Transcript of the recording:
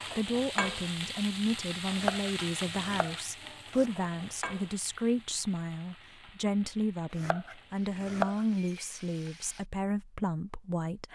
The door opened and admitted one of the ladies of the house, who advanced with a discreet smile, gently rubbing, under her long loose sleeves, a pair of plump white